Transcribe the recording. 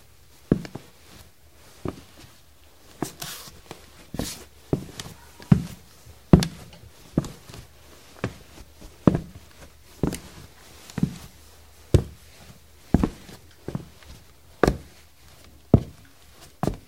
(no speech)